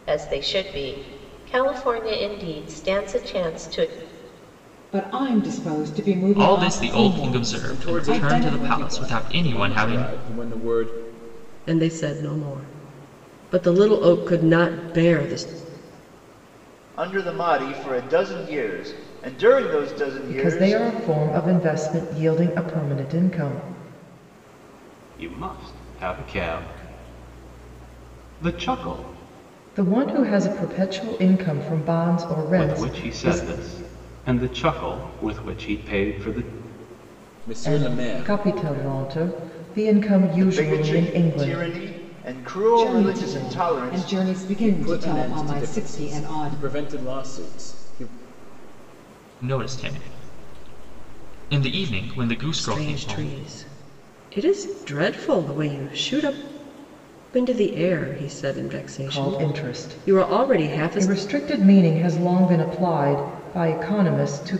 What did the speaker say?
as they should be, California indeed stands a chance to... But I'm disposed to be moving all this the old king observed, and returned to the palace without anyone having... And they said no more. But the little oak could not bear this. Under the Mahdi for a dozen years, and during those dozen years... Because they are a form of investment yielding a permanent income. You must have a cab. The chuckle. The one who has a perpetual income from bonds or rents... With which he said this, and the chuckle with which he paid for the... Monsieur le Maire. Capital rente, the income usually in England. Tyranny, and cruel religious intolerance, and journeys begin to tell upon my 60 and odd. He prevented lawsuits. Noticed him. In the evening, when the goose girl came home. Trees. It is dreadful the way you shoot up into the air, he said in vexation. Called interest. You are already half as... A restricted meaning has long been applied by economists to